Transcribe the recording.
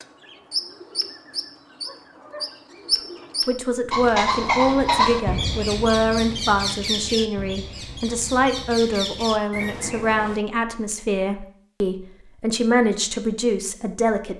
which was at work in all its vigour with a whir and buzz of machinery and a slight odour of oil in its surrounding atmosphere, and she managed to produce a delicate